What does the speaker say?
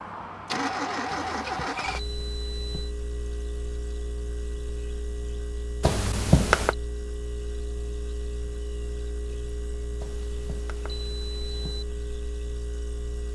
(no speech)